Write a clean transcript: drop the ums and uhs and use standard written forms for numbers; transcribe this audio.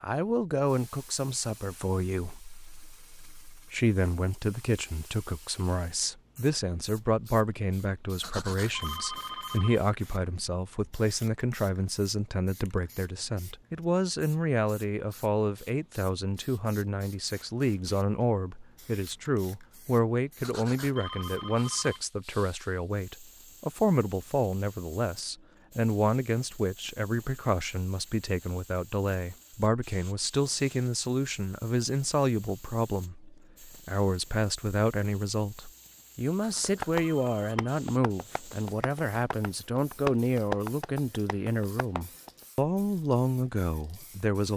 I will go and cook some supper for you." She then went to the kitchen to cook some rice. This answer brought Barbicane back to his preparations, and he occupied himself with placing the contrivances intended to break their descent. It was, in reality, a fall of 8,296 leagues on an orb, it is true, where weight could only be reckoned at 1/6 of terrestrial weight. A formidable fall, nevertheless, and one against which every precaution must be taken without delay. Barbicane was still seeking the solution of his insoluble problem. Hours passed without any result. "You must sit where you are and not move, and whatever happens, don't go near or look into the inner room." Long, long ago, there was a